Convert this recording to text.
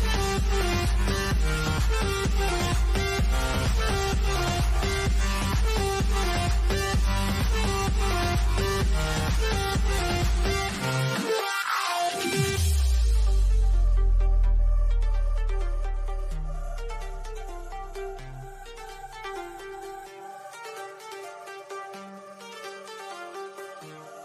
(no speech)